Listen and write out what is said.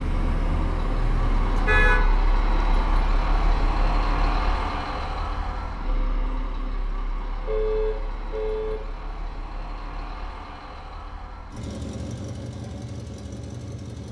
(no speech)